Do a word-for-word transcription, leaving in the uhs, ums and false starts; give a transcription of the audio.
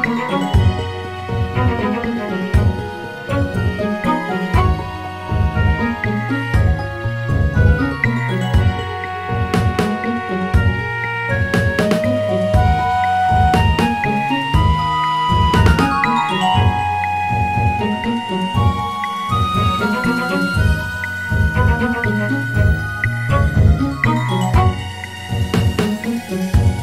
(no speech)